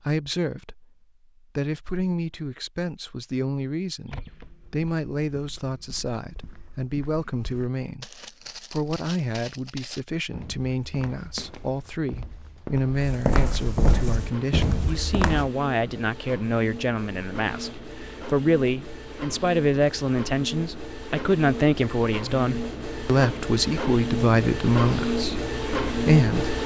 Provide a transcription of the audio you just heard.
I observed that if putting me to expense was the only reason, they might lay those thoughts aside, and be welcome to remain, for what I had would be sufficient to maintain us, all three, in a manner answerable to our condition. You see now why I did not care to know your gentleman in the mask, for really, in spite of his excellent intentions, I could not thank him for what he has done. The left was equally divided among us, and,